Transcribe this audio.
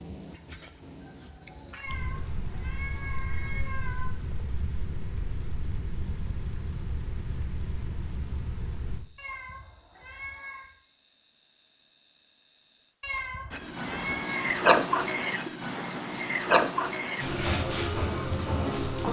(no speech)